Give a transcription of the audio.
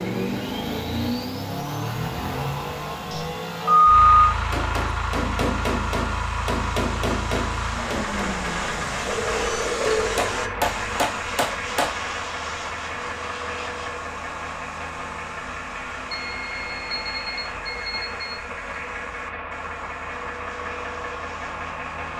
(no speech)